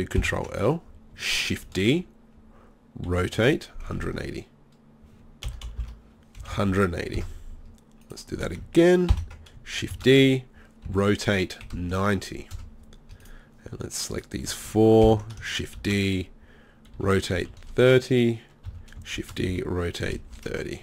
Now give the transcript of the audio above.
Control L, Shift D, rotate 180. 180. Let's do that again. Shift D, rotate 90. And let's select these 4, Shift D, rotate 30, Shift D, rotate 30.